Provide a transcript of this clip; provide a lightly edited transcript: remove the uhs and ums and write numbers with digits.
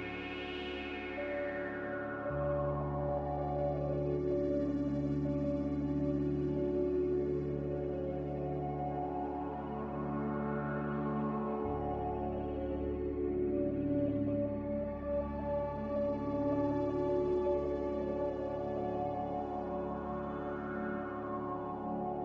(no speech)